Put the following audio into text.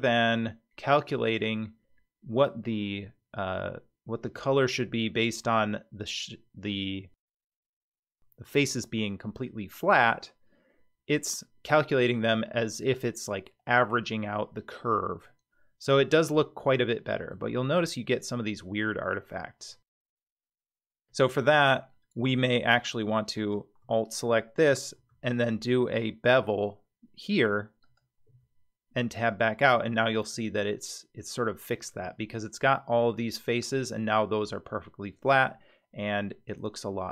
than calculating what the color should be based on the faces being completely flat. It's calculating them as if it's like averaging out the curve. So it does look quite a bit better, but you'll notice you get some of these weird artifacts. So for that, we may actually want to Alt select this and then do a bevel here and tab back out, and now you'll see that it's sort of fixed that because it's got all of these faces and now those are perfectly flat and it looks a lot